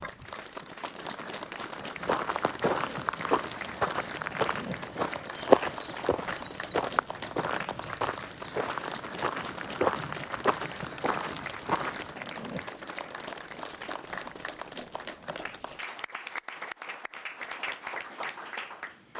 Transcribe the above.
(no speech)